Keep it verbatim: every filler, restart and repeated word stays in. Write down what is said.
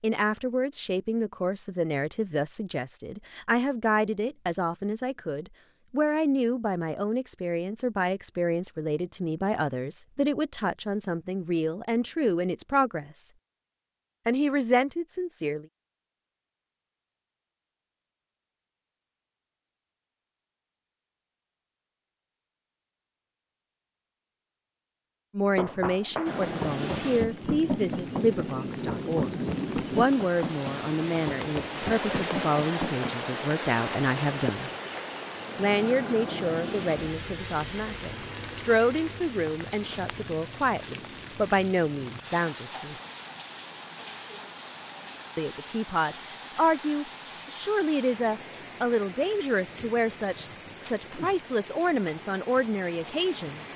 in afterwards shaping the course of the narrative thus suggested, I have guided it as often as I could, where I knew by my own experience or by experience related to me by others, that it would touch on something real and true in its progress. And he resented sincerely more information or to volunteer, please visit LibriVox dot org. One word more on the manner in which the purpose of the following pages is worked out, and I have done. Lanyard made sure of the readiness of his automatic, strode into the room and shut the door quietly, but by no means soundlessly. At the teapot, argue, surely it is a, a little dangerous to wear such, such priceless ornaments on ordinary occasions.